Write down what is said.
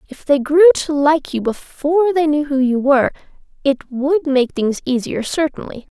If they grew to like you before they knew who you were, it would make things easier, certainly.